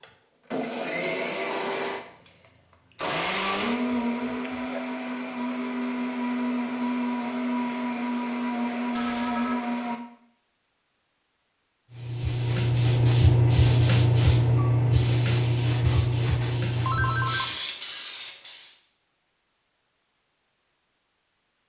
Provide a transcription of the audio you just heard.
(no speech)